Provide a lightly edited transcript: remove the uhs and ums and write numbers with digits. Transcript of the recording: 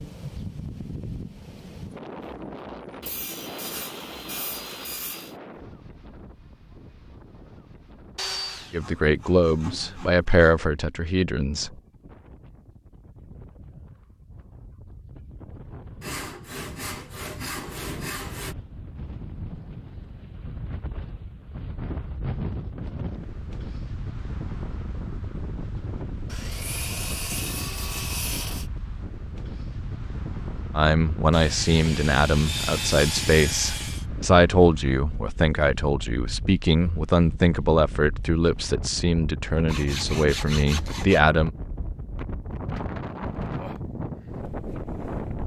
Of the great globes by a pair of her tetrahedrons. I'm when I seemed an atom outside space. As I told you, or think I told you, speaking with unthinkable effort through lips that seemed eternities away from me, the atom